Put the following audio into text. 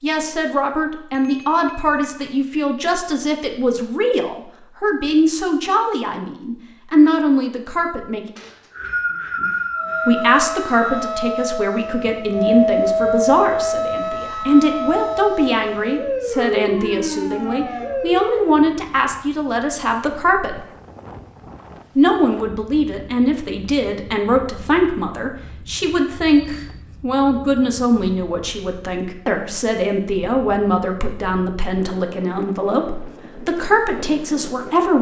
"Yes," said Robert, "and the odd part is that you feel just as if it was real, her being so jolly, I mean, and not only the carpet making." "We asked the carpet to take us where we could get Indian things for bazaars," said Anthea. "And it will—" "Don't be angry," said Anthea soothingly. "We only wanted to ask you to let us have the carpet. No one would believe it, and if they did, and wrote to thank Mother, she would think—well, goodness only knew what she would think." "There," said Anthea, when Mother put down the pen to lick an envelope. "The carpet takes us wherever